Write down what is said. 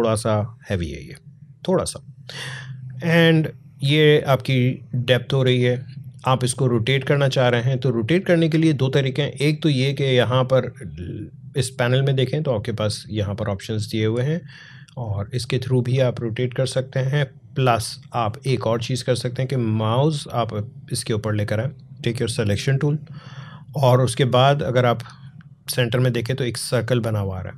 थोड़ा सा हैवी है ये, थोड़ा सा। एंड ये आपकी डेप्थ हो रही है। आप इसको रोटेट करना चाह रहे हैं तो रोटेट करने के लिए 2 तरीके हैं। एक तो ये कि यहाँ पर इस पैनल में देखें तो आपके पास यहाँ पर ऑप्शंस दिए हुए हैं और इसके थ्रू भी आप रोटेट कर सकते हैं। प्लस आप एक और चीज़ कर सकते हैं कि माउस आप इसके ऊपर लेकर आएँ, टेक योर सिलेक्शन टूल, और उसके बाद अगर आप सेंटर में देखें तो एक सर्कल बना हुआ आ रहा है,